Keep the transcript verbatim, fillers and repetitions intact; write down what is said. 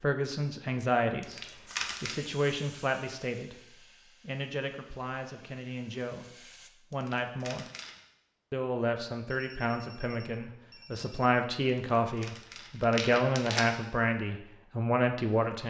Ferguson's anxieties. The situation flatly stated. Energetic replies of Kennedy and Joe. One night more. Joe left some thirty pounds of pemmican, a supply of tea and coffee, about a gallon and a half of brandy, and one empty water tank.